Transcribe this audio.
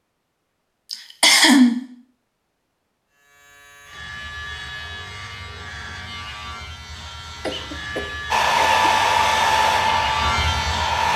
(no speech)